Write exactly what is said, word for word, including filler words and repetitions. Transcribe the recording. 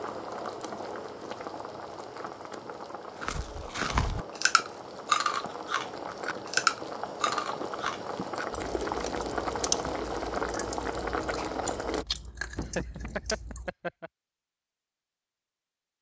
(no speech)